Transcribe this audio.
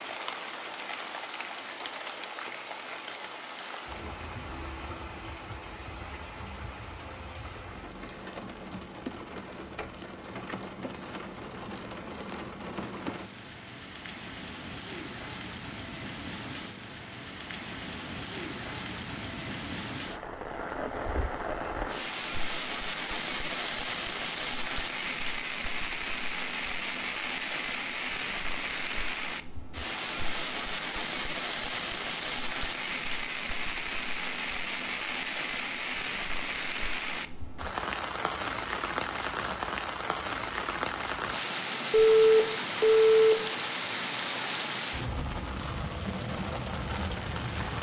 (no speech)